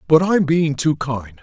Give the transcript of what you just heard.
But I'm being too kind.